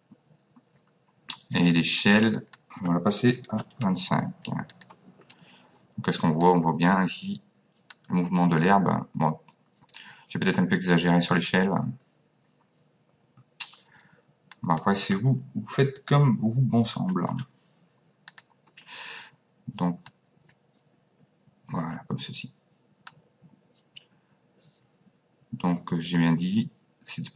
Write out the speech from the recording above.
Et l'échelle, on va la passer à 25. Donc qu'est-ce qu'on voit? On voit bien ici le mouvement de l'herbe. Bon, j'ai peut-être un peu exagéré sur l'échelle. Bon, après, c'est vous faites comme vous bon semble. Donc, voilà, comme ceci. Donc, j'ai bien dit, c'est